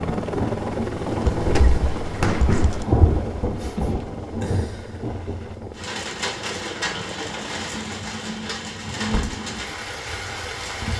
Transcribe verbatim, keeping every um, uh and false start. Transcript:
(no speech)